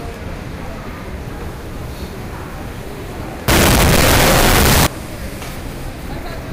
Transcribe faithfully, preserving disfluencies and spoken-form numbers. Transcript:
(no speech)